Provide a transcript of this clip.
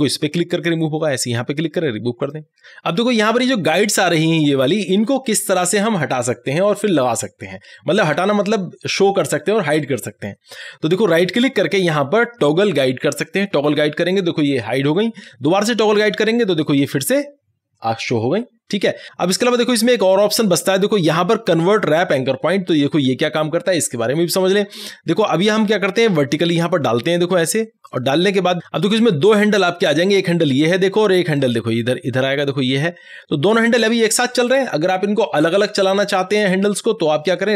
तो इस पे क्लिक करके रिमूव होगा, ऐसे यहाँ पे क्लिक करके रिमूव कर दें। अब देखो यहाँ पर ये जो गाइड्स आ रही हैं ये वाली, इनको किस तरह से हम हटा सकते हैं और फिर लगा सकते हैं, मतलब हटाना मतलब शो कर सकते हैं और हाइड कर सकते हैं। तो देखो राइट क्लिक करके यहाँ पर टॉगल गाइड कर सकते हैं, टॉगल गाइड करेंगे देखो ये हाइड हो गई, दोबारा से टॉगल गाइड करेंगे तो देखो ये फिर से शो हो गई, ठीक है। अब इसके अलावा देखो इसमें एक और ऑप्शन बचता है, देखो यहाँ पर कन्वर्ट रैप एंकर पॉइंट, तो देखो ये क्या काम करता है इसके बारे में भी समझ लें। देखो अभी हम क्या करते हैं, वर्टिकली यहाँ पर डालते हैं देखो ऐसे, और डालने के बाद अब देखो इसमें दो हैंडल आपके आ जाएंगे, एक हैंडल ये है देखो और एक हैंडल देखो इधर आएगा, देखो ये है। तो दोनों हैंडल अभी एक साथ चल रहे हैं। अगर आप इनको अलग अलग चलाना चाहते हैं हैंडल्स को, तो आप क्या करें,